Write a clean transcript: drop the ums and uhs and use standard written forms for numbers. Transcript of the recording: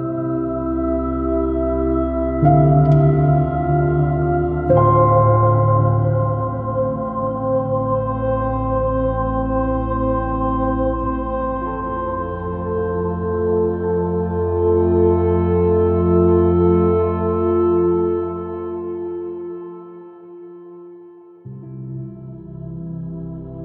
(no speech)